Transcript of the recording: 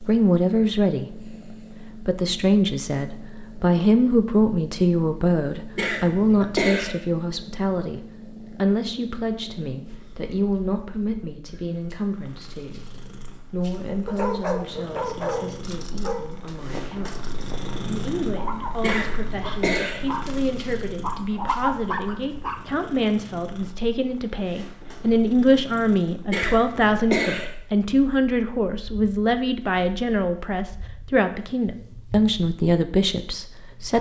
"Bring whatever's ready." But the stranger said, "By him who brought me to your abode, I will not taste of your hospitality, unless you pledge to me that you will not permit me to be an encumbrance to you, nor impose on yourselves necessity of eating on my account." In England, all these professions are hastily interpreted to be positive engagement. Count Mansfeld was taken into pay, and an English army of 12,000 foot and 200 horse was levied by a general press throughout the kingdom. In conjunction with the other bishops, set